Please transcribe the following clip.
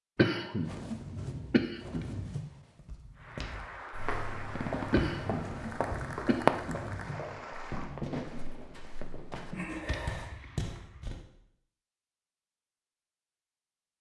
(no speech)